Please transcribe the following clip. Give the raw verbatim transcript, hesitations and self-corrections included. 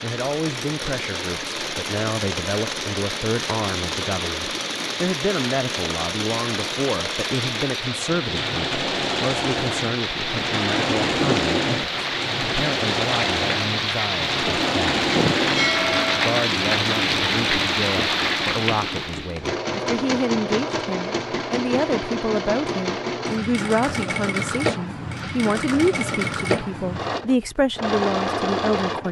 There had always been pressure groups, but now they developed into a third arm of the government. There had been a medical lobby long before, but it had been a conservative group, mostly concerned with protecting medical autonomy and ethics. Apparently, the lobby had no desire to take that. The guard led him up to the roof of the door, where a rocket was waiting. For he had engaged him, and the other people about him, in Gujarati conversation. He wanted me to speak to the people. The expression belongs to the elder court.